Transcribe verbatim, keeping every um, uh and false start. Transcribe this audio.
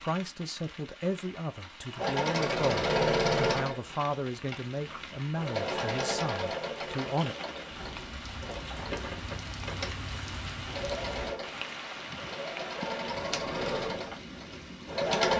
Christ has settled every other to the glory of God, and how the Father is going to make a marriage for his Son to honour.